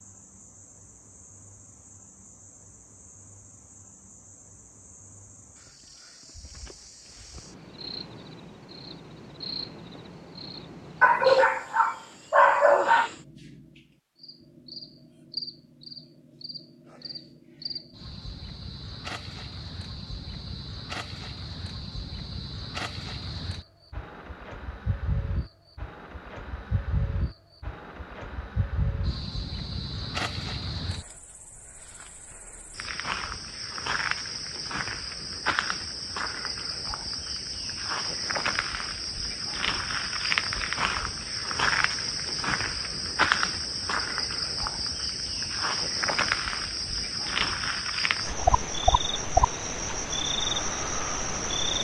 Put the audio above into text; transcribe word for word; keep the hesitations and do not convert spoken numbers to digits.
(no speech)